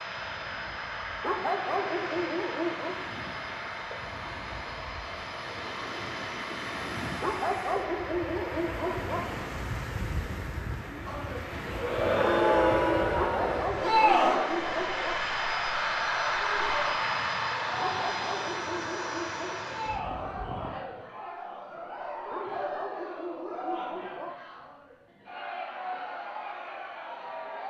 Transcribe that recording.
(no speech)